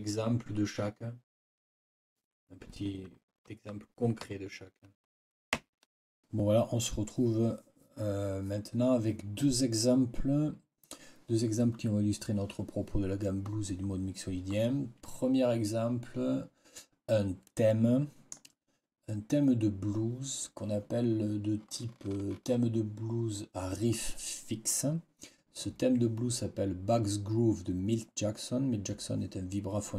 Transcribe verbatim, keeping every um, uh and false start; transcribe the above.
exemple de chacun. Un petit exemple concret de chacun. Bon voilà, on se retrouve euh, maintenant avec deux exemples. Deux exemples qui vont illustrer notre propos de la gamme blues et du mode mixoïdien. Premier exemple, un thème. Un thème de blues qu'on appelle de type thème de blues à riff fixe. Ce thème de blues s'appelle Bugs Groove de Milt Jackson. Milt Jackson est un vibraphoniste